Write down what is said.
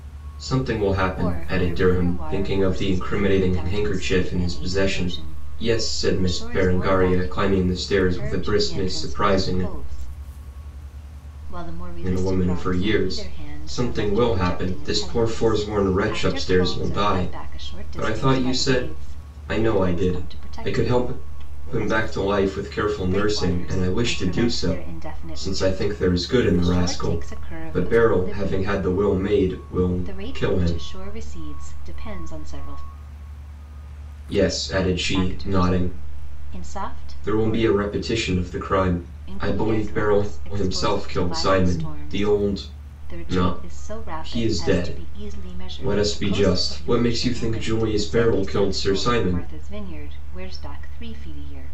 Something will happen, added Durham, thinking of the incriminating handkerchief in his possession. Yes, said Miss Berengaria, climbing the stairs with a briskness surprising in a woman of her years. Something will happen. This poor forsworn wretch upstairs will die. But I thought you said... I know I did. I could help him back to life with careful nursing, and I wish to do so, since I think there is good in the rascal. But Beryl, having had the will made, will kill him. Yes, added she, nodding. There will be a repetition of the crime. I believe Beryl himself killed Simon, the old... No, he is dead. Let us be just. What makes you think Julius Beryl killed Sir Simon?